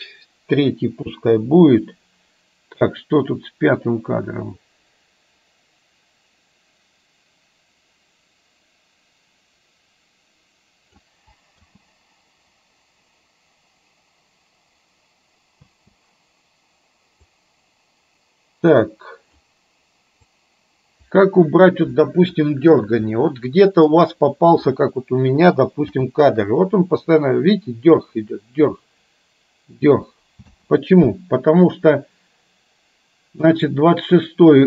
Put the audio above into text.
третий пускай будет. Так, что тут с пятым кадром? Так. Как убрать, вот, допустим, дергание? Вот где-то у вас попался, как вот у меня, допустим, кадр. Вот он постоянно, видите, дерг идет, дерг. Почему? Потому что, значит, 26-й